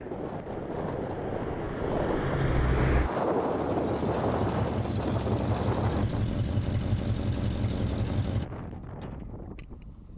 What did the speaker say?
(no speech)